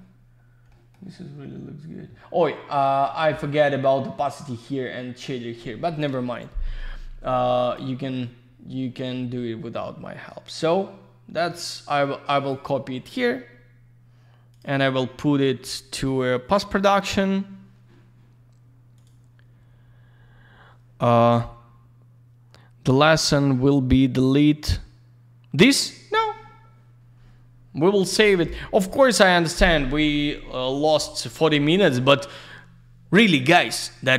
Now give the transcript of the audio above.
This really looks good. Oh, I forget about opacity here and shader here, but never mind. You can do it without my help. So that's I will copy it here, and I will put it to post-production. The lesson will be delete this. No, we will save it. Of course, I understand we lost 40 minutes, but really, guys, that